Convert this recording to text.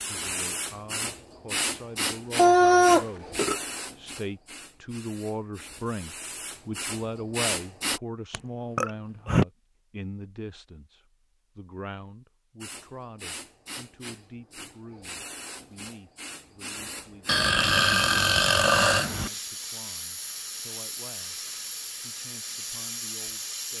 Side of the road, stake to the water's brink, which led away toward a small round hut in the distance. The ground was trodden into a deep groove beneath the loosely to climb, till at last he chanced upon the old